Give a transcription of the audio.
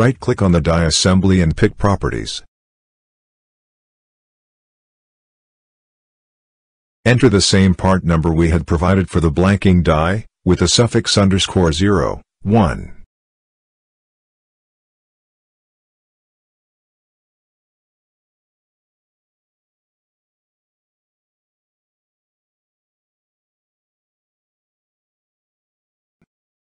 Right-click on the die assembly and pick Properties. Enter the same part number we had provided for the blanking die, with the suffix _0, 1.